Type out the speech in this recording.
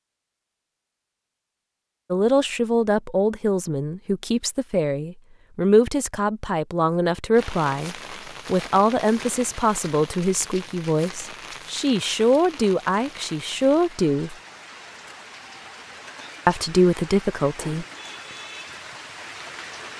The little shriveled-up old hillsman who keeps the ferry removed his cob pipe long enough to reply, with all the emphasis possible to his squeaky voice, "She sure do, Ike, she sure do." Have to do with the difficulty.